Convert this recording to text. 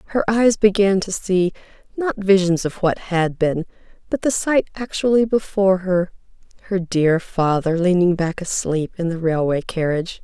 Her eyes began to see, not visions of what had been, but the sight actually before her, her dear father leaning back asleep in the railway carriage.